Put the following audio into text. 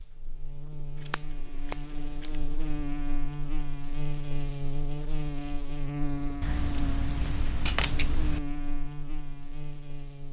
(no speech)